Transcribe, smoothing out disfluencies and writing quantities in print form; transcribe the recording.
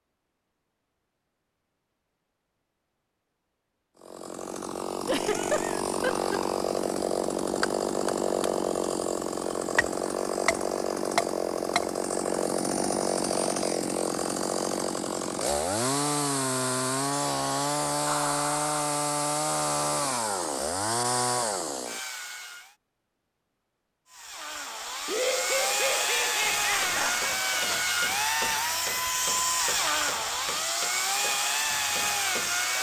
(no speech)